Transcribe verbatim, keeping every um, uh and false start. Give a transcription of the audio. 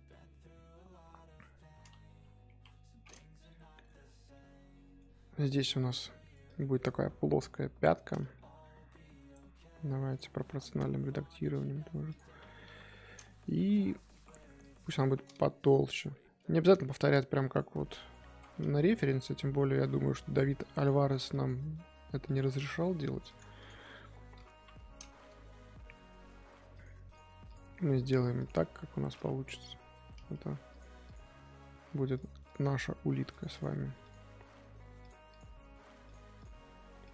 Здесь у нас будет такая плоская пятка. Давайте пропорциональным редактированием тоже. И пусть она будет потолще. Не обязательно повторять прям как вот на референсе, тем более я думаю, что Давид Альварес нам это не разрешал делать. Мы сделаем так, как у нас получится. Это будет наша улитка с вами.